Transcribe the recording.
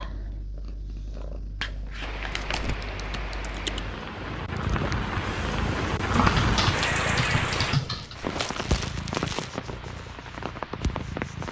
(no speech)